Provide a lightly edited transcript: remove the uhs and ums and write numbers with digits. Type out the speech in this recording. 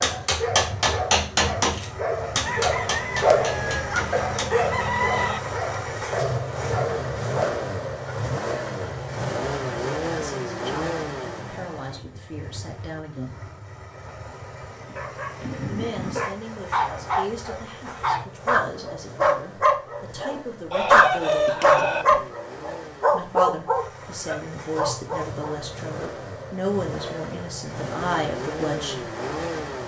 As his jaw, paralyzed with fear, sat down again. The man standing motionless gazed at the house, which was, as it were, a type of the wretched buildings around him. "My father," he said, in a voice that nevertheless trembled, "no one is more innocent than I of the bloodshed."